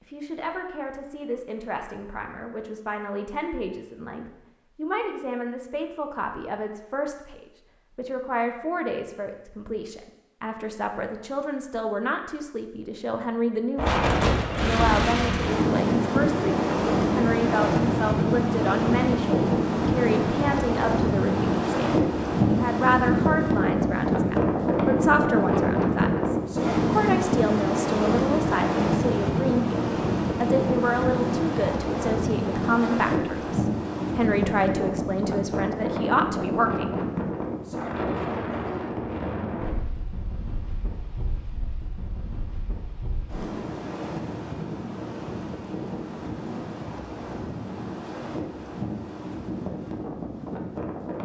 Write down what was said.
If you should ever care to see this interesting primer, which was finally 10 pages in length, you might examine this faithful copy of its first page, which required 4 days for its completion. After supper the children still were not too sleepy to show Henry the new copy, and allow Benny to display his first reading. Henry felt himself lifted on many shoulders and carried panting up to the reviewing stand. He had rather hard lines round his mouth, but softer ones round his eyes. The Cordyce steel mill stood a little aside from the city of Greenfield, as if we were a little too good to associate with common factories. Henry tried to explain to his friend that he ought to be working.